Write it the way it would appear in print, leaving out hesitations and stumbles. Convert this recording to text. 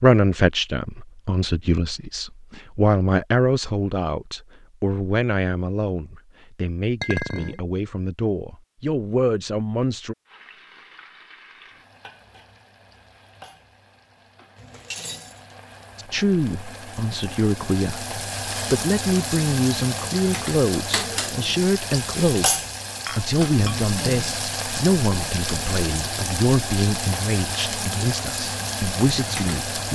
"Run and fetch them," answered Ulysses. "While my arrows hold out, or when I am alone, they may get me away from the door." "Your words are monstrous." "True," answered Euryclea, "but let me bring you some clean clothes, a shirt and cloak. Until we have done this, no one can complain of your being enraged against us and visit me